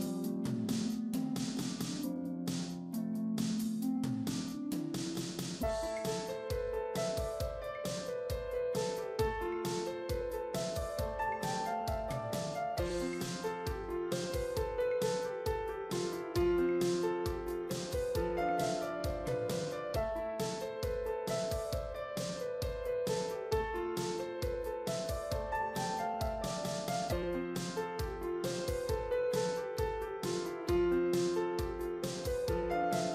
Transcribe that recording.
(no speech)